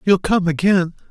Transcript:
You'll come again.